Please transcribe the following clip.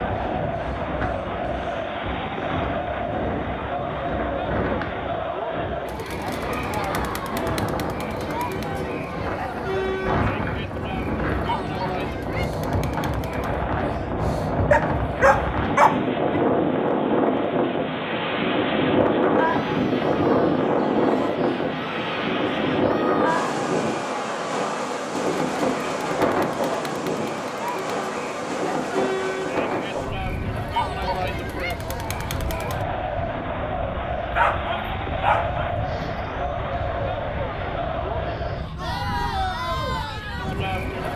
(no speech)